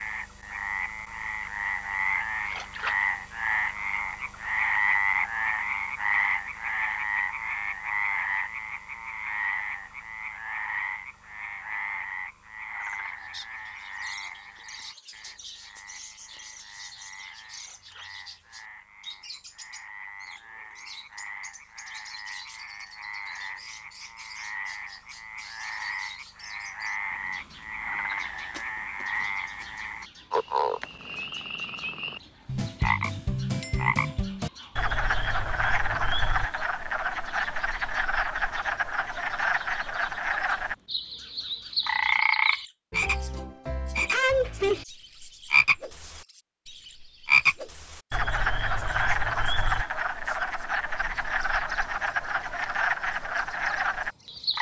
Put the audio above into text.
(no speech)